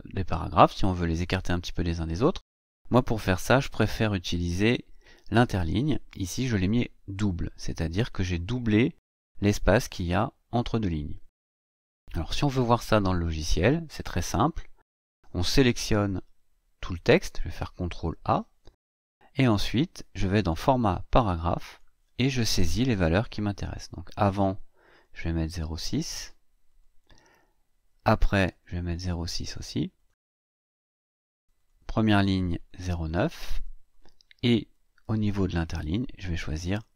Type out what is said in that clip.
les paragraphes, si on veut les écarter un petit peu les uns des autres. Moi, pour faire ça, je préfère utiliser l'interligne. Ici, je l'ai mis double, c'est-à-dire que j'ai doublé l'espace qu'il y a entre deux lignes. Alors, si on veut voir ça dans le logiciel, c'est très simple. On sélectionne tout le texte, je vais faire CTRL A, et ensuite, je vais dans Format paragraphe, et je saisis les valeurs qui m'intéressent. Donc, avant, je vais mettre 0,6. Après, je vais mettre 0,6 aussi. Première ligne, 0,9. Et au niveau de l'interligne, je vais choisir